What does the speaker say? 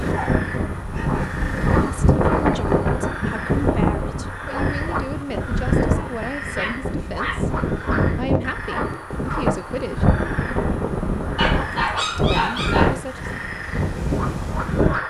Stephen Jones, how can you bear it? Well, I really do admit the justice of what I have said in his defence. I am happy if he is acquitted. When,